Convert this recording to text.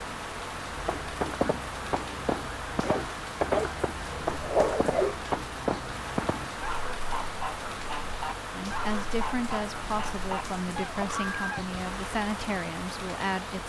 As different as possible from the depressing company of the sanitariums will add its